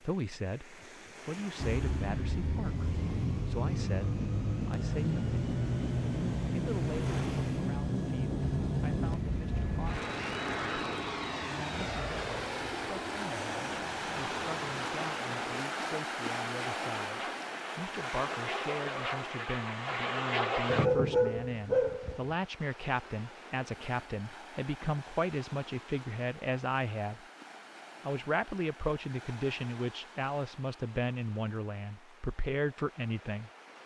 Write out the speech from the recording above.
So he said, "What do you say to Battersea Park?" So I said, "I say nothing." A little later, looking around the field, I found that Mr. Fox and Mrs. Echo, but anyhow, were struggling gallantly safely on the other side. Mr. Barker shared with Mr. Bingley the honor of being the first man in. The Latchmere captain, as a captain, had become quite as much a figurehead as I had. I was rapidly approaching the condition in which Alice must have been in Wonderland, prepared for anything.